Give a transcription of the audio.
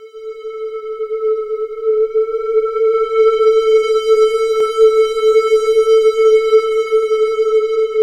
(no speech)